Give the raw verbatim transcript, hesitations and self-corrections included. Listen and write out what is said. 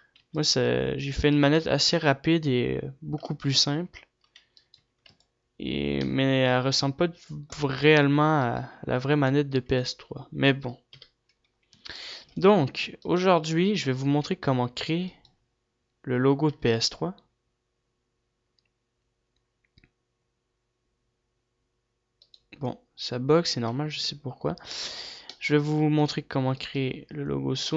Moi, j'ai fait une manette assez rapide et beaucoup plus simple. Et, mais elle ressemble pas réellement à la vraie manette de P S trois. Mais bon. Donc, aujourd'hui, je vais vous montrer comment créer le logo de P S trois. Bon, ça bug, c'est normal, je sais pourquoi. Je vais vous montrer comment créer le logo Sony.